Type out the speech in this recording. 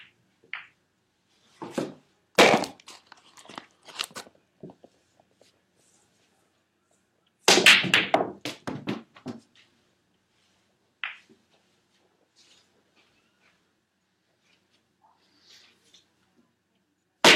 (no speech)